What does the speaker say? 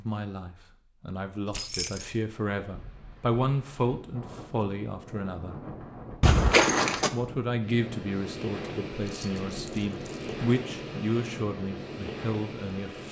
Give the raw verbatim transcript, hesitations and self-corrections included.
my life, and I've lost it, I fear, forever, by one fault and folly after another. What would I give to be restored to the place in your esteem, which, you assured me, I held only a